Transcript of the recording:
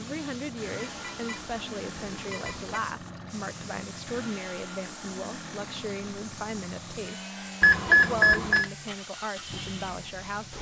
Every 100 years, and especially a century like the last, marked by an extraordinary advance in wealth, luxury, and refinement of taste, as well as in the mechanical arts which embellish our houses,